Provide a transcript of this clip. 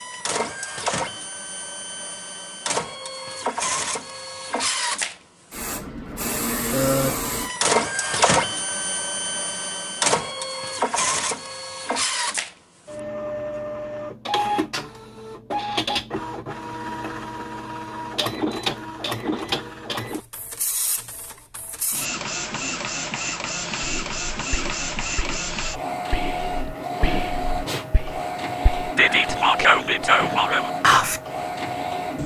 Did it walk over to